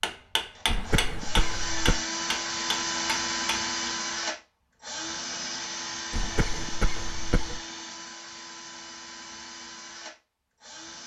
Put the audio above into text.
(no speech)